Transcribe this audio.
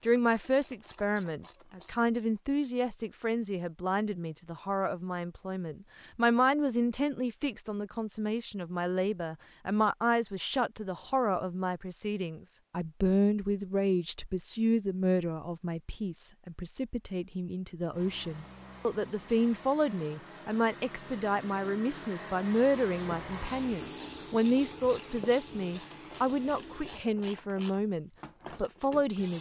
During my first experiment, a kind of enthusiastic frenzy had blinded me to the horror of my employment. My mind was intently fixed on the consummation of my labour, and my eyes were shut to the horror of my proceedings. I burned with rage to pursue the murderer of my peace and precipitate him into the ocean. I thought that the fiend followed me, and might expedite my remissness by murdering my companion. When these thoughts possessed me, I would not quit Henry for a moment, but followed him as